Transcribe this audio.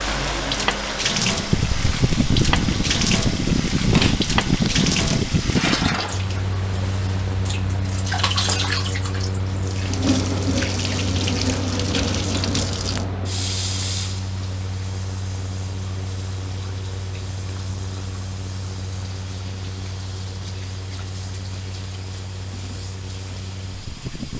(no speech)